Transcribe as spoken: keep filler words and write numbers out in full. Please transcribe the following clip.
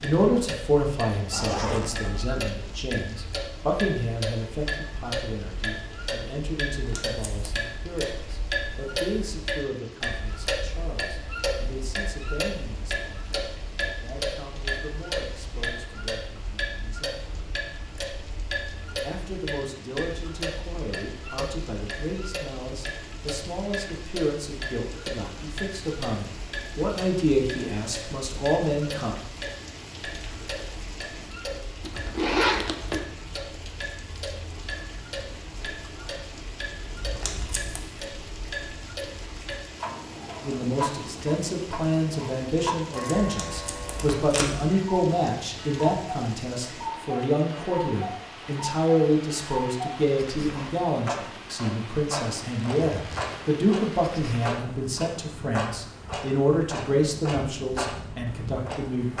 In order to fortify himself against the resentment of James, Buckingham had effected popularity and entered into the Cabalists and Imperialists. But being secure of the confidence of Charles, he had since abandoned this confidence. Now the colonies were more exposed to their resentment. After the most diligent inquiry, prompted by the greatest malice, the smallest appearance of guilt could not be fixed upon him. What idea, he asked, must all men come? In the most extensive plans of ambition or vengeance was but an unequal match in that contest for a young courtier entirely disposed to gaiety and gallantry, see the Princess Henrietta. The Duke of Buckingham had been sent to France in order to grace the nuptials and conduct the new